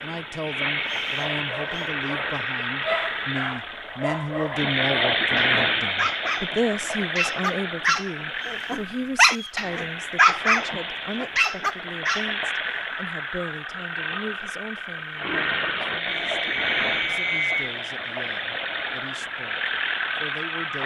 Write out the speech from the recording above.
and I tell them that I am hoping to leave behind me men who will do more work than I have done. But this he was unable to do, for he received tidings that the French had unexpectedly advanced and had barely time to remove his own family and belongings from East. It was of his days at Yale that he spoke, for they were days